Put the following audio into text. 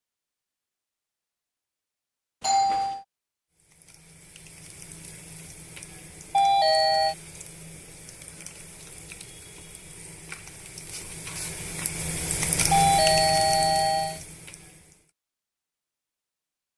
(no speech)